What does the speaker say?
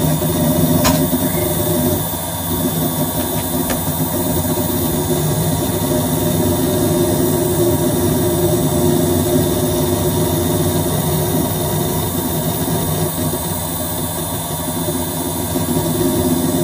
(no speech)